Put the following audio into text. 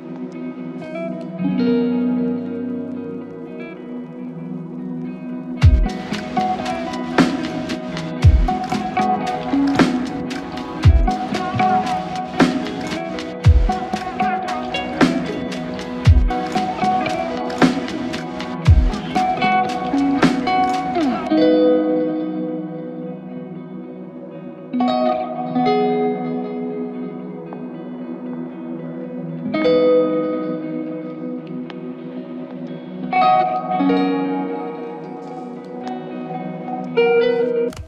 (no speech)